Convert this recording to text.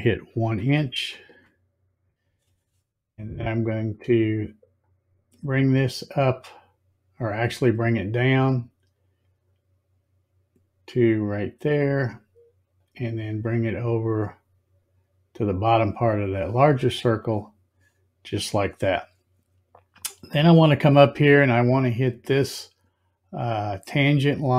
hit 1 inch, and then I'm going to bring this up, or actually bring it down to right there, and then bring it over to the bottom part of that larger circle, just like that. Then I want to come up here and I want to hit this tangent line.